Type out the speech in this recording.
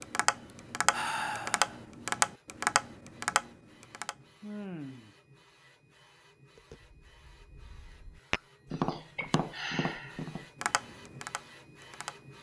(no speech)